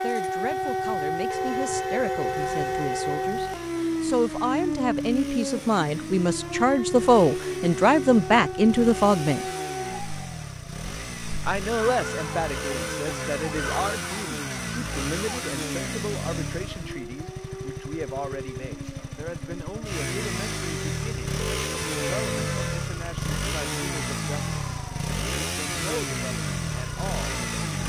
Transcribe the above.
Their dreadful color makes me hysterical, he said to his soldiers. So if I am to have any peace of mind, we must charge the foe and drive them back into the fog bank. I no less emphatically insist that it is our duty to keep the limited and sensible arbitration treaties which we have already made. There has been only a rudimentary beginning of the development of international tribunals of justice. There has been no development at all.